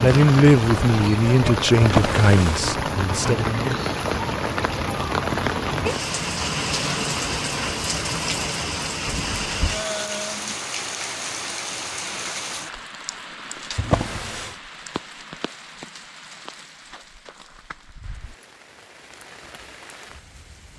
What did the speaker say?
Let him live with me in the interchange of kindness instead of anger.